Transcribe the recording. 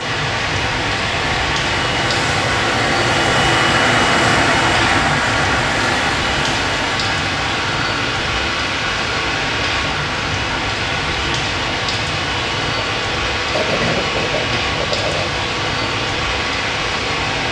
(no speech)